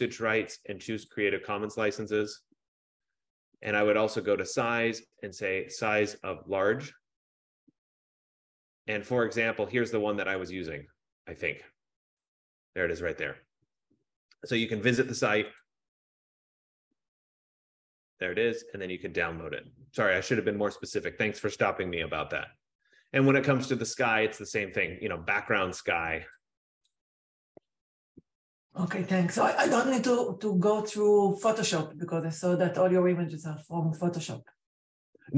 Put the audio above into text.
usage rights and choose Creative Commons licenses. And I would also go to size and say size of large. And for example, here's the one that I was using, I think. There it is right there. So you can visit the site. There it is, and then you can download it. Sorry, I should have been more specific. Thanks for stopping me about that. And when it comes to the sky, it's the same thing, you know, background sky. Okay, thanks. So I don't need to go through Photoshop because I saw that all your images are from Photoshop.